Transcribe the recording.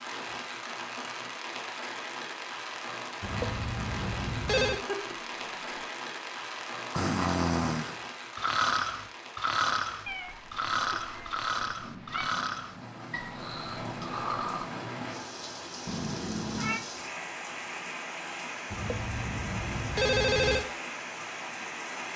(no speech)